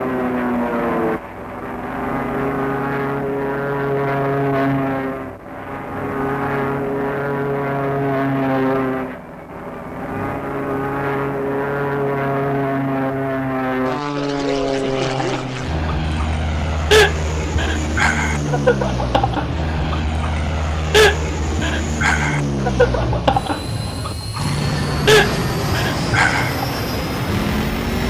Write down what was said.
(no speech)